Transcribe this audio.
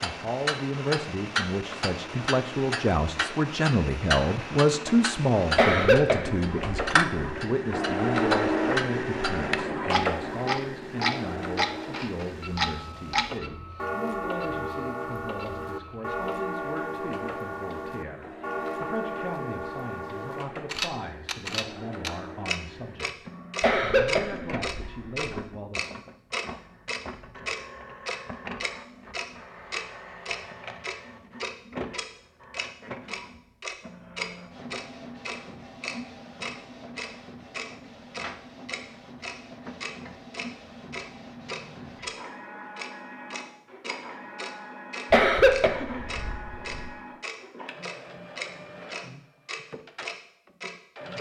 The hall of the university in which such intellectual jousts were generally held was too small for the multitude that was eager to witness the New World's oriented appearance and the scholars and renownable of the old university too. Among the letters received from her illustrious correspondents were two from Voltaire. The French Academy of Sciences had offered a prize for the best memoir on the subject. And I recollect that she labored while the